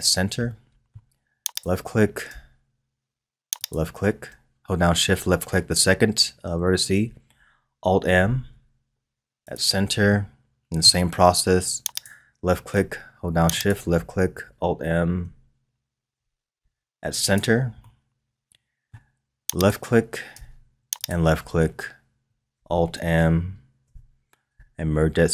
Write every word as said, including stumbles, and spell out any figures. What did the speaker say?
center, left click, left click, hold down shift, left click the second uh, vertex, alt M at center, in the same process, left click, hold down shift, left click, alt M at center, left click and left click, alt M, and merge that